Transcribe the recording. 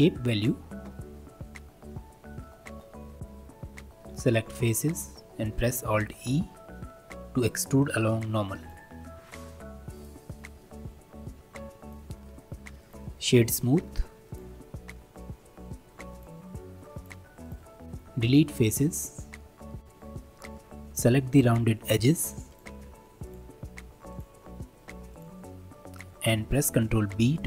Keep value. Select faces and press Alt E to extrude along normal. Shade smooth. Delete faces. Select the rounded edges and press Ctrl B